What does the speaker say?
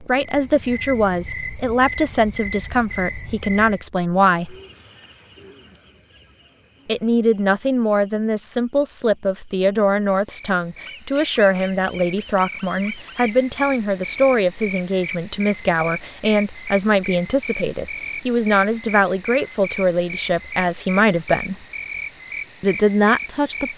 Bright as the future was, it left a sense of discomfort. He could not explain why. It needed nothing more than this simple slip of Theodora North's tongue to assure him that Lady Throckmorton had been telling her the story of his engagement to Miss Gower, and, as might be anticipated, he was not as devoutly grateful to her ladyship as he might have been. It did not touch the